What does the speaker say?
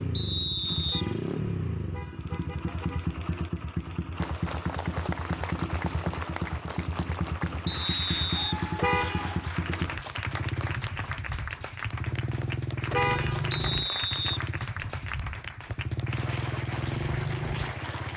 (no speech)